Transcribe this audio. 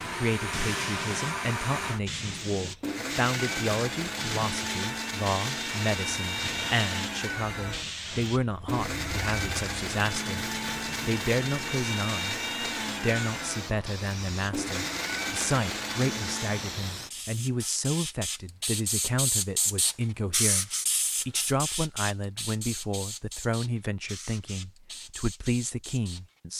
created patriotism and taught the nation's war, founded theology, philosophy, law, medicine, and Chicago. They were not hot to hazard such disaster. They dared not close an eye, dare not see better than their master. The sight greatly staggered him, and he was so affected that his account of it was incoherent. Each dropped one eyelid when before the throne he ventured thinking 'twould please the king